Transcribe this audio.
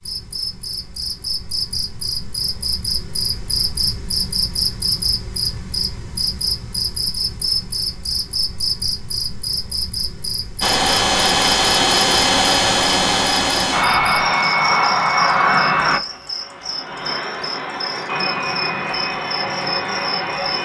(no speech)